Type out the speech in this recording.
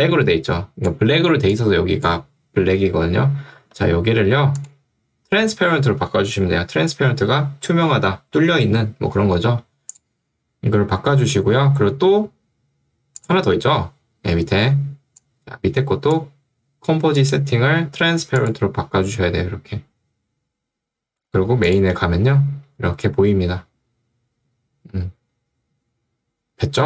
블랙으로 돼 있죠. 블랙으로 돼 있어서 여기가 블랙이거든요. 자, 여기를요 트랜스페런트로 바꿔주시면 돼요. 트랜스페런트가 투명하다, 뚫려있는 뭐 그런 거죠. 이걸 바꿔주시고요. 그리고 또 하나 더 있죠. 네, 밑에 것도 컴포지 세팅을 트랜스페런트로 바꿔주셔야 돼요. 이렇게. 그리고 메인에 가면요 이렇게 보입니다. 됐죠?